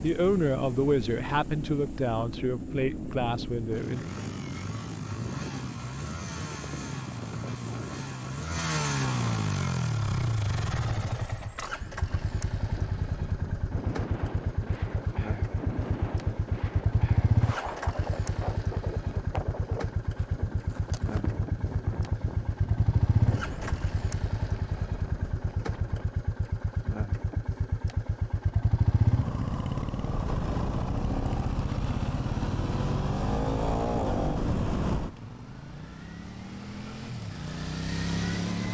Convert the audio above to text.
The owner of the Wizard happened to look down through a plate glass window in